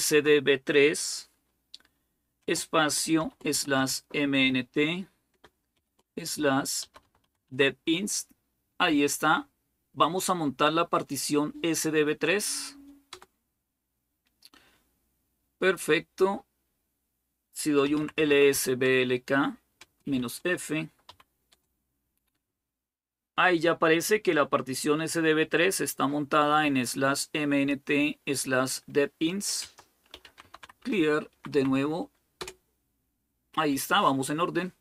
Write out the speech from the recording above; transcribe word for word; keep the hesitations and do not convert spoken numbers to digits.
C de B tres, espacio, slash mnt, slash devinst. Ahí está. Vamos a montar la partición S de B tres. Perfecto. Si doy un lsblk menos F, ahí ya aparece que la partición S de B tres está montada en slash mnt slash devinst. Clear de nuevo. Ahí está, vamos en orden.